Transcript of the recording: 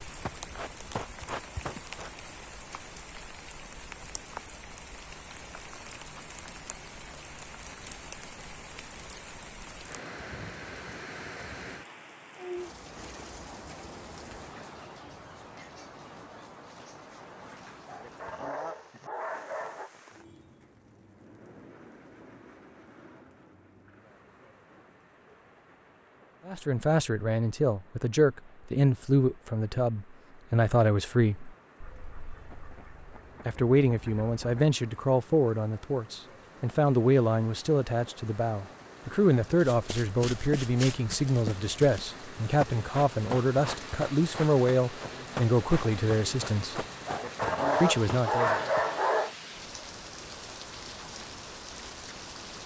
Faster and faster it ran until, with a jerk, the end flew from the tub, and I thought I was free. After waiting a few moments, I ventured to crawl forward on the thwarts, and found the whale line was still attached to the bow. The crew in the third officer's boat appeared to be making signals of distress, and Captain Coffin ordered us to cut loose from our whale and go quickly to their assistance. The creature was not dead.